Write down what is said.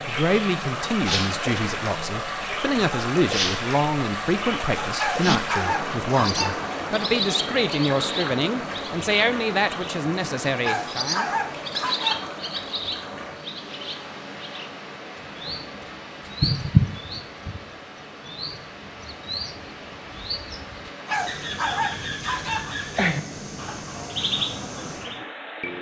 Gravely continued on his duties at Loxley, filling up his leisure with long and frequent practice in archery with Warrington. "But be discreet in your scrivening, and say only that which is necessary, sire."